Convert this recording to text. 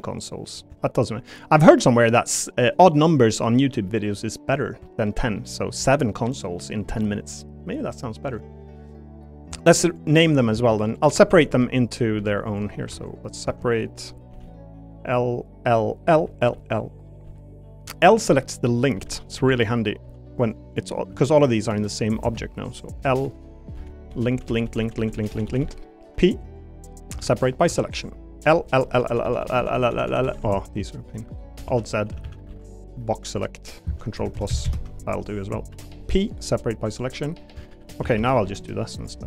consoles. That doesn't... I've heard somewhere that's odd numbers on YouTube videos is better than 10. So 7 consoles in 10 minutes. Maybe that sounds better. Let's name them as well then. I'll separate them into their own here. So let's separate L, L, L, L, L. L selects the linked. It's really handy when it's all, because all of these are in the same object now. So L, linked, linked, linked, linked, linked, linked, linked. P, separate by selection. L, L, L, L, L, L, L, L, L, L. Oh, these are a pain. Alt Z, box select, Control plus. That'll do as well. P, separate by selection. Okay, now I'll just do this instead.